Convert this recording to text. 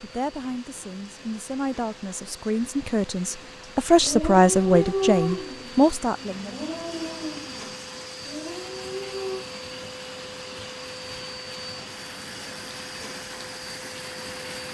But there behind the scenes, in the semi-darkness of screens and curtains, a fresh surprise awaited Jane, more startling than...